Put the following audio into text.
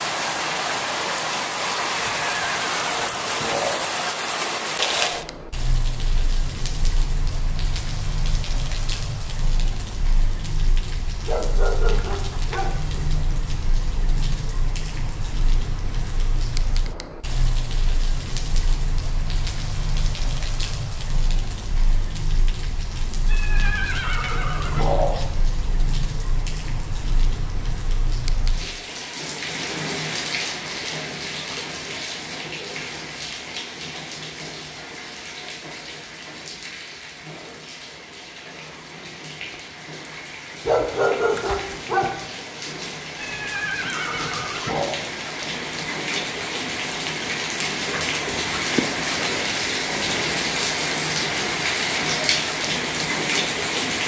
(no speech)